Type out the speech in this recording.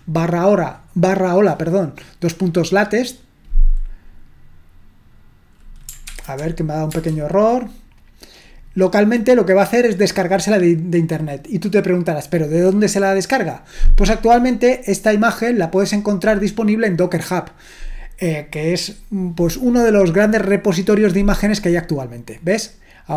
/ola, perdón, 2 puntos latest. A ver, que me ha dado un pequeño error. Localmente lo que va a hacer es descargársela de internet. Y tú te preguntarás, ¿pero de dónde se la descarga? Pues actualmente esta imagen la puedes encontrar disponible en Docker Hub, que es pues uno de los grandes repositorios de imágenes que hay actualmente. ¿Ves?